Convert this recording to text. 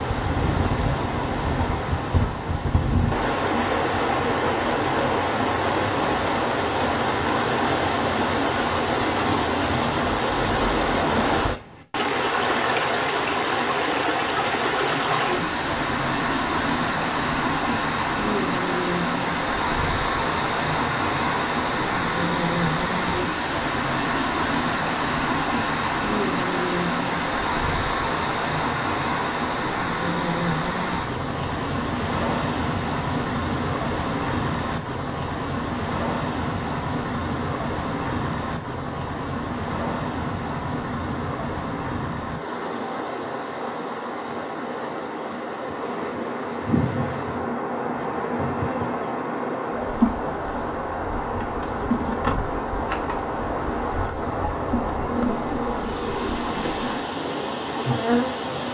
(no speech)